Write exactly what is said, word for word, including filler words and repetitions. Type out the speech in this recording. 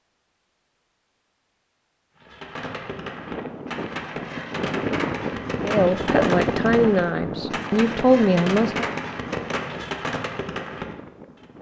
Nails cut like tiny knives. You've told me I must...